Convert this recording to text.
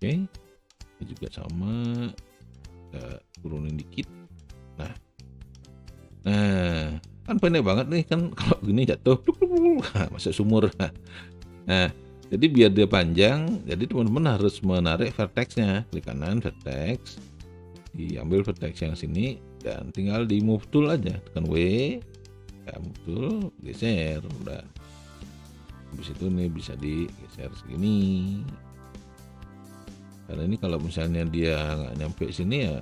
Oke, ini juga sama, kita turunin dikit. Nah kan pendek banget nih kan, kalau gini jatuh masuk sumur. Nah jadi biar dia panjang, jadi teman-teman harus menarik vertexnya, klik kanan vertex, diambil vertex yang sini dan tinggal di move tool aja, tekan W ya, move tool, geser, udah. Habis itu nih bisa digeser segini, karena ini kalau misalnya dia nggak nyampe sini ya